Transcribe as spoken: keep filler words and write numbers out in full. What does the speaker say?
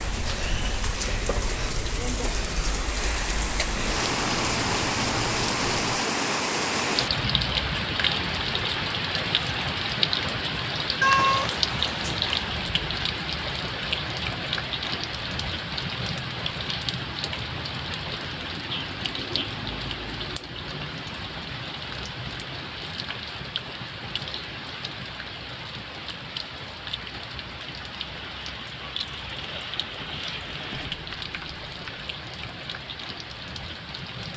(no speech)